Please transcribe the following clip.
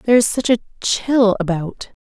There is such a chill about